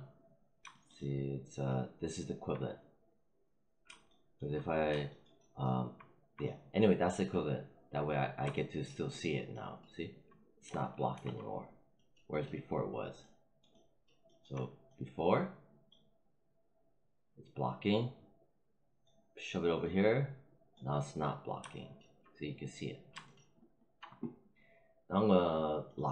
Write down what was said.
see, it's this is the equivalent. Because if I yeah, anyway, that's the equivalent. That way I get to still see it now. See, it's not blocked anymore, whereas before it was. So before it's blocking, shove it over here, now it's not blocking, so you can see it. Now I'm gonna lock